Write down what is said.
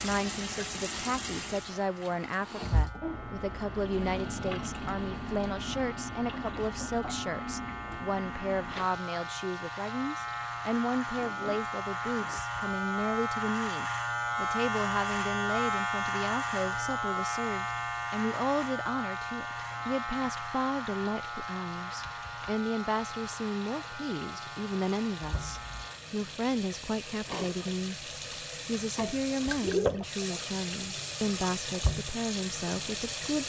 Mine consisted of khaki such as I wore in Africa, with a couple of United States Army flannel shirts and a couple of silk shirts, one pair of hobnailed shoes with leggings, and one pair of laced leather boots coming nearly to the knee. The table having been laid in front of the alcove, supper was served, and we all did honor to it. We had passed 5 delightful hours, and the ambassador seemed more pleased even than any of us. "Your friend has quite captivated me. He is a superior man, and truly charming." The ambassador to prepare himself with a good